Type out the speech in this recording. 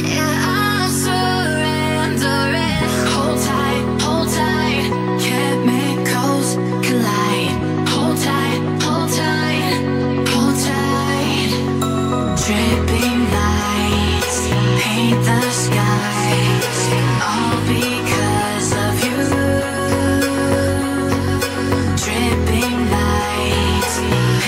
(no speech)